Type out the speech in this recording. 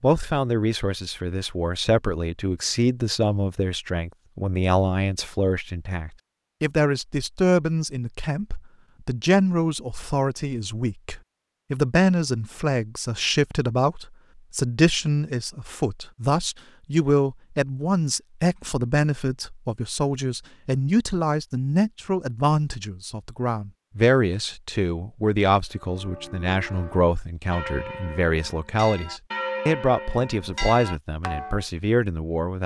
Both found their resources for this war separately to exceed the sum of their strength when the alliance flourished intact. If there is disturbance in the camp, the general's authority is weak. If the banners and flags are shifted about, sedition is afoot. Thus, you will at once act for the benefit of your soldiers and utilize the natural advantages of the ground. Various, too, were the obstacles which the national growth encountered in various localities. They had brought plenty of supplies with them and had persevered in the war without